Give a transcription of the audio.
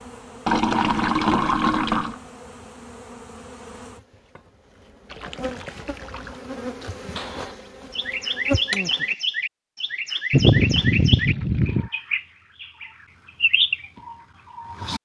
(no speech)